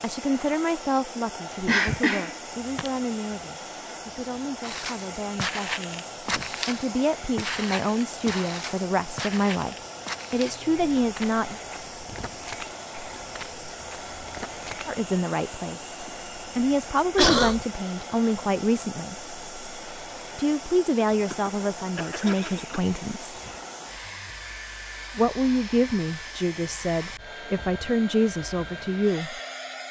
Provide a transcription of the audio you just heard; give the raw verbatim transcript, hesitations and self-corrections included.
I should consider myself lucky to be able to work, even for an annuity, that could only just cover bare necessities, and to be at peace in my own studio for the rest of my life. It is true that he has not is in the right place, and he has probably begun to paint only quite recently. Do please avail yourself of a Sunday to make his acquaintance. What will you give me, Judas said, if I turn Jesus over to you?